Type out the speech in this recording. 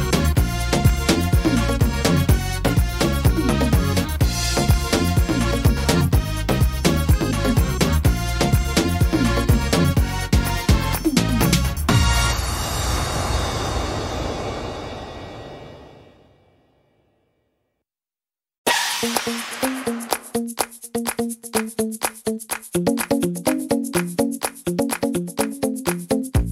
(no speech)